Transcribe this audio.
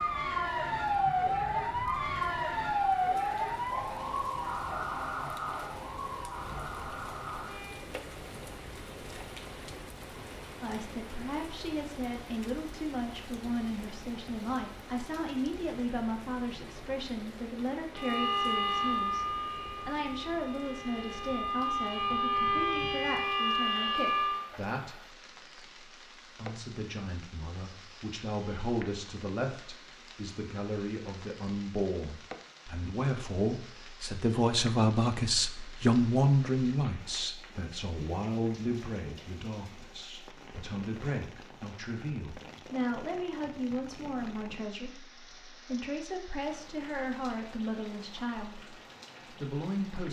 That perhaps she had said a little too much for one in her station in life. I saw immediately by my father's expression that the letter carried serious news, and I am sure Louis noticed it also, for he completely forgot to return her kick. That, answered the giant mother, which thou beholdest to the left, is the gallery of the unborn. And wherefore, said the voice of our Bacchus, young wandering lights that so wildly break the darkness, but only break, not reveal. Now let me hug you once more, my treasure. And Teresa pressed to her heart the motherless child. The blowing post